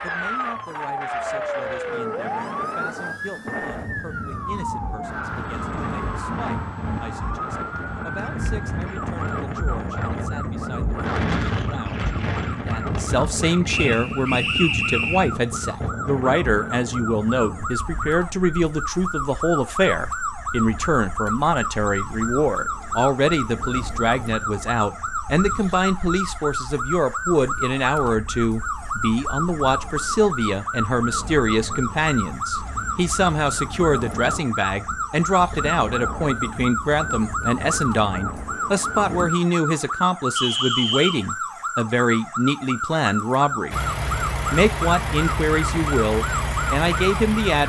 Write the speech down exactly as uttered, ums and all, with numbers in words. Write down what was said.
But may not the writers of such letters be endeavoring to fasten guilt upon perfectly innocent persons against whom they have spite? I suggested. About six, I returned to the George and sat beside the fire around that self-same chair where my fugitive wife had sat. The writer, as you will note, is prepared to reveal the truth of the whole affair in return for a monetary reward. Already the police dragnet was out, and the combined police forces of Europe would, in an hour or two, be on the watch for Sylvia and her mysterious companions. He somehow secured the dressing bag and dropped it out at a point between Grantham and Essendine, a spot where he knew his accomplices would be waiting, a very neatly planned robbery. Make what inquiries you will, and I gave him the address